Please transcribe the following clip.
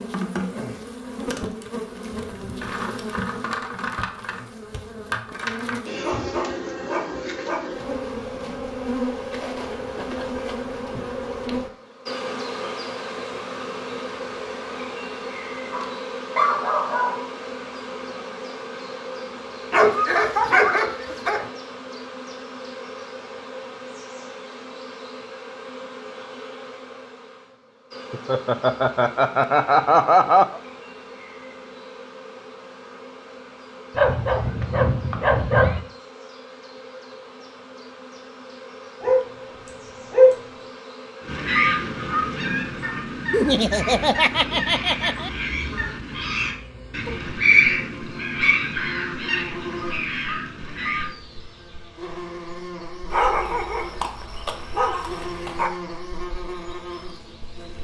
(no speech)